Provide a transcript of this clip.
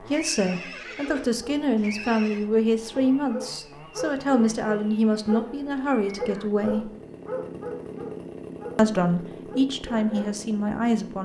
Yes, sir. And Dr. Skinner and his family were here 3 months, so I tell Mr. Allen he must not be in a hurry to get away. As done, each time he has seen my eyes upon